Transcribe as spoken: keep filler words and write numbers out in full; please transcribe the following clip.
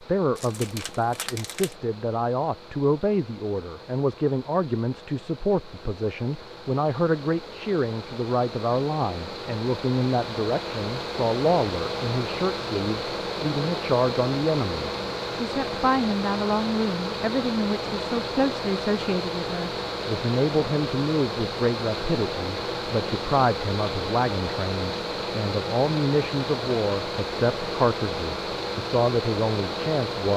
bearer of the dispatch insisted that I ought to obey the order, and was giving arguments to support the position, when I heard a great cheering to the right of our line, and looking in that direction, saw Lawler in his shirt sleeves leading a charge on the enemy. She swept by him down the long room, everything in which was so closely associated with her. This enabled him to move with great rapidity, but deprived him of his wagon trains, and of all munitions of war except cartridges. He saw that his only chance was